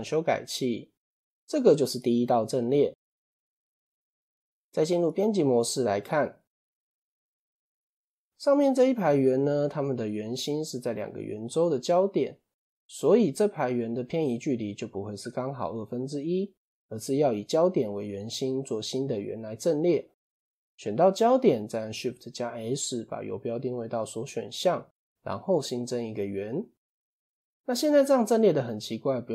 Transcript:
修改器，这个就是第一道阵列。再进入编辑模式来看，上面这一排圆呢，它们的圆心是在2个圆周的交点，所以这排圆的偏移距离就不会是刚好1/2，而是要以交点为圆心做新的圆来阵列。选到交点，再按 Shift 加 S 把游标定位到所选项，然后新增一个圆。那现在这样阵列的很奇怪，不